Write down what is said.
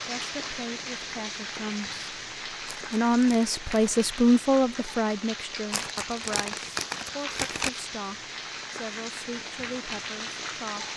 Rest the plate with cracker crumbs. And on this, place a spoonful of the fried mixture, a cup of rice, 4 cups of stock, several sweet chili peppers, chopped,